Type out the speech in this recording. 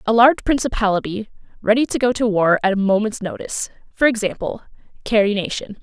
A large principality ready to go to war at a moment's notice. For example, Carrie Nation.